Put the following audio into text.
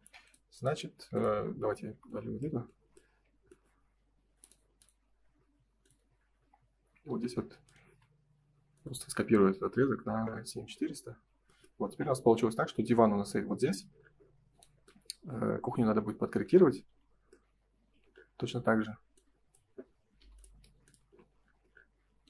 Значит, давайте далее видно. Вот здесь вот просто скопирую этот отрезок на 7400. Вот, теперь у нас получилось так, что диван у нас стоит вот здесь. Кухню надо будет подкорректировать. Точно так же.